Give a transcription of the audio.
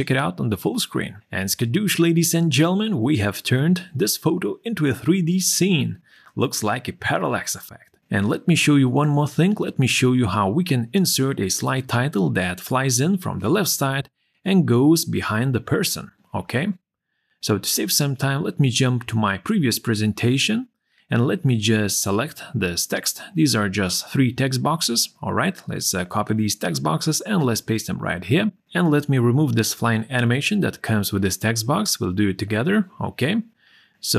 Check it out on the full screen. And skadoosh, ladies and gentlemen, we have turned this photo into a 3D scene. Looks like a parallax effect. And let me show you one more thing. Let me show you how we can insert a slide title that flies in from the left side and goes behind the person, okay? So to save some time, let me jump to my previous presentation and let me just select this text. These are just 3 text boxes. All right, let's copy these text boxes and let's paste them right here. And let me remove this flying animation that comes with this text box. We'll do it together, okay? So